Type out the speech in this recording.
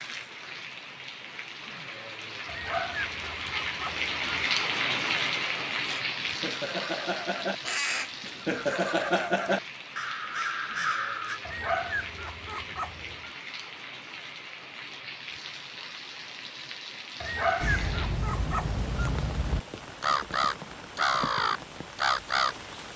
(no speech)